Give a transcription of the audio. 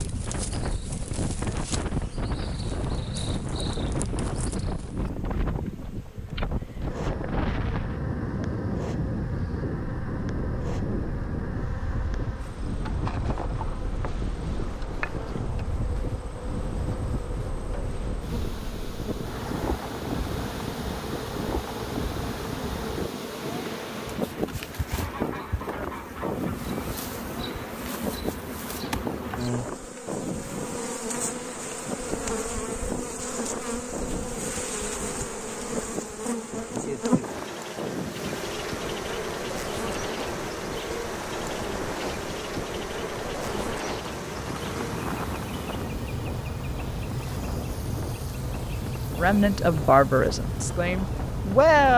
Remnant of barbarism. Exclaimed, well.